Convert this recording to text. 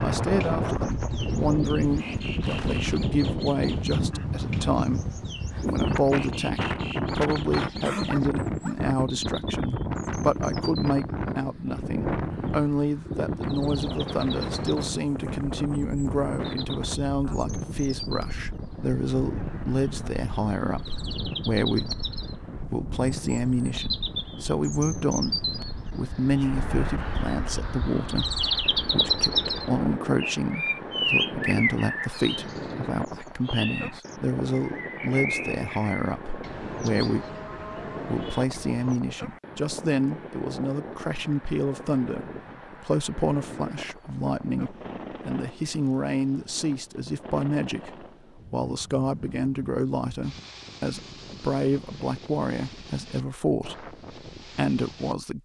I stared after them, wondering that they should give way just at a time when a bold attack would probably have ended in our destruction. But I could make out nothing, only that the noise of the thunder still seemed to continue and grow into a sound like a fierce rush. There is a ledge there higher up, where we will place the ammunition. So we worked on, with many a furtive glance at the water, which kept on encroaching till it began to lap the feet of our companions. There was a ledge there higher up, where we will place the ammunition. Just then there was another crashing peal of thunder, close upon a flash of lightning, and the hissing rain ceased as if by magic, while the sky began to grow lighter, as brave a black warrior has ever fought. And it was the